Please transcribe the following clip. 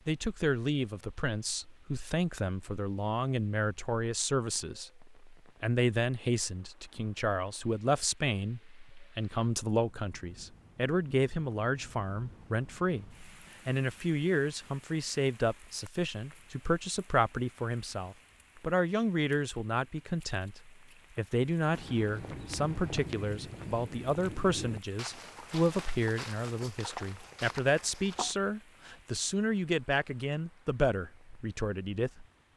They took their leave of the prince, who thanked them for their long and meritorious services, and they then hastened to King Charles, who had left Spain and come to the Low Countries. Edward gave him a large farm, rent-free, and in a few years Humphrey saved up sufficient to purchase a property for himself. But our young readers will not be content if they do not hear some particulars about the other personages who have appeared in our little history. After that speech, sir, the sooner you get back again, the better, retorted Edith.